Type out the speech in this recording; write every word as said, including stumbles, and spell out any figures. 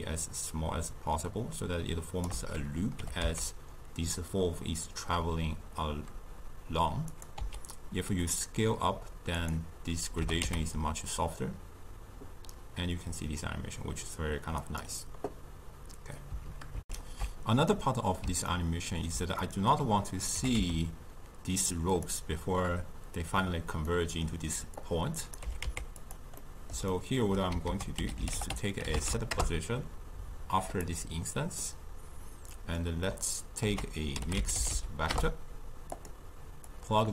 as small as possible so that it forms a loop as this evolve is traveling along. If you scale up, then this gradation is much softer, and you can see this animation, which is very kind of nice. Okay. Another part of this animation is that I do not want to see these ropes before they finally converge into this point. So here what I'm going to do is to take a set position after this instance, and let's take a mix vector, plug